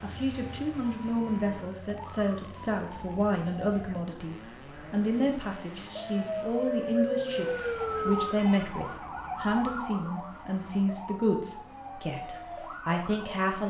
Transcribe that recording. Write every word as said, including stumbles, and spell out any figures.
A fleet of two hundred Norman vessels set sail to the south for wine and other commodities, and in their passage seized all the English ships which they met with, hanged the seamen, and seized the goods. Yet I think half a